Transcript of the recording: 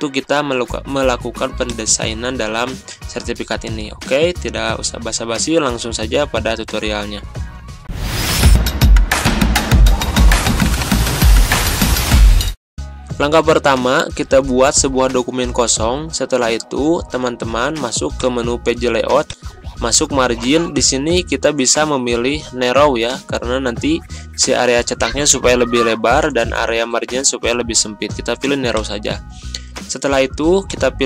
waktu kita melakukan pendesainan dalam sertifikat ini. Oke, tidak usah basa-basi, langsung saja pada tutorialnya. Langkah pertama, kita buat sebuah dokumen kosong. Setelah itu, teman-teman masuk ke menu page layout, masuk margin. Di sini kita bisa memilih narrow ya, karena nanti si area cetaknya supaya lebih lebar dan area margin supaya lebih sempit. Kita pilih narrow saja. Setelah itu, kita pilih